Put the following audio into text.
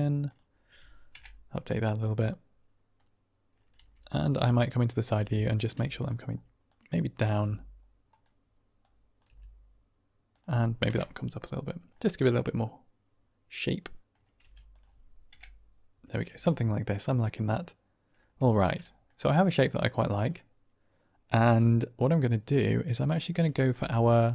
and update that a little bit. And I might come into the side view and just make sure that I'm coming maybe down. And maybe that one comes up a little bit. Just give it a little bit more shape. There we go, something like this. I'm liking that. All right, so I have a shape that I quite like. And what I'm going to do is I'm actually going to go for our